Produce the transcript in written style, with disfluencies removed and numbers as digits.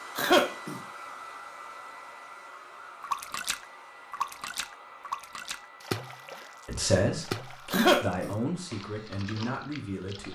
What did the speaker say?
It says, thy own secret, and do not reveal it to